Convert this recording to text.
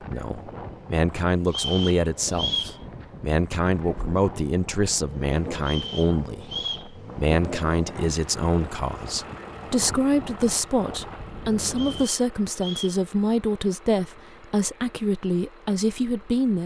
No, mankind looks only at itself. Mankind will promote the interests of mankind only. Mankind is its own cause. Described the spot and some of the circumstances of my daughter's death as accurately as if you had been there.